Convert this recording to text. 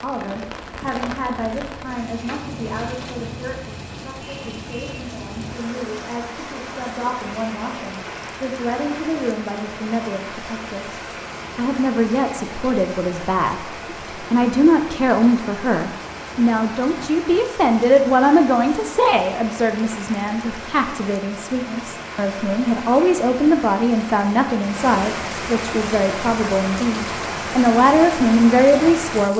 However, having had by this time as much of the outer sort of dirt constructed with station hands removed as could be scrubbed off in one washing, was led into the room by his benevolent protectress. I have never yet supported what is bad, and I do not care only for her. Now don't you be offended at what I'm going to say, observed Mrs. Nan with captivating sweetness, of whom had always opened the body and found nothing inside, which was very probable indeed, and the latter of whom invariably swore